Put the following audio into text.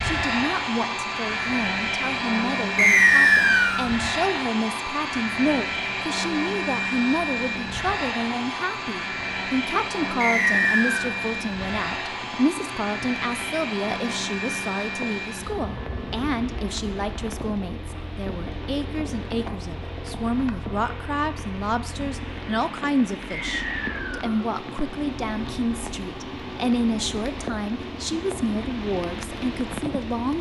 She did not want to go home and tell her mother what had happened and show her Miss Patten's note, for she knew that her mother would be troubled and unhappy. When Captain Carlton and Mr. Fulton went out, Mrs. Carlton asked Sylvia if she was sorry to leave the school, and if she liked her schoolmates. There were acres and acres of it, swarming with rock crabs and lobsters and all kinds of fish. And walked quickly down King Street, and in a short time she was near the wharves and could see the long